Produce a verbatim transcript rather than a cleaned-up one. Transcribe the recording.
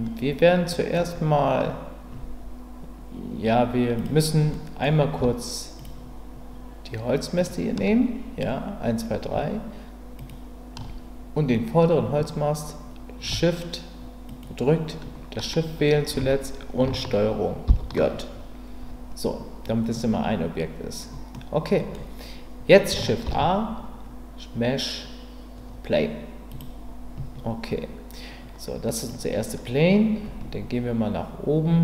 Wir werden zuerst mal, ja, wir müssen einmal kurz die Holzmäste hier nehmen, ja, eins, zwei, drei, und den vorderen Holzmast, Shift gedrückt, das Shift wählen zuletzt und Steuerung J. So, damit es immer ein Objekt ist. Okay, jetzt Shift A, Mesh, Plane. Okay, so, das ist unser erste Plane. Dann gehen wir mal nach oben.